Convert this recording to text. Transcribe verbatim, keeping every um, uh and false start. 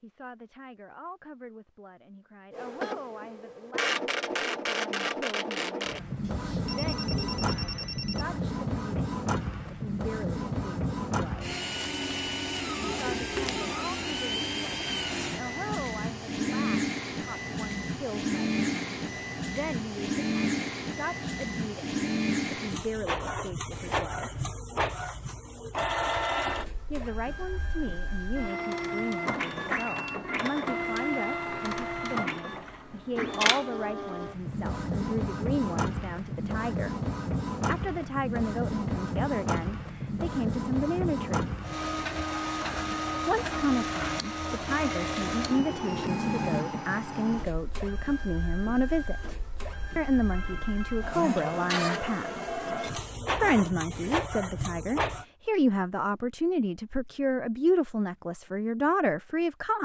He saw the tiger all covered with blood, and he cried, "Oh, whoa, I have at last killed him." He begged the tiger not to put him to shame, but he barely escaped his life. He saw the tiger all covered with blood, and he cried, "Oh, whoa, I have at last caught the one who killed my man." Then he gave the tiger such a beating that he barely escaped with his life. Give the ripe ones to me, and you may keep the green ones for yourself. The monkey climbed up and picked the bananas, but he ate all the ripe ones himself and threw the green ones down to the tiger. After the tiger and the goat had come together again, they came to some banana trees. Once upon a time, the tiger sent an invitation to the goat, asking the goat to accompany him on a visit. The tiger and the monkey came to a cobra lying in the path. "Friend monkey," said the tiger, "here you have the opportunity to procure a beautiful necklace for your daughter, free of cost.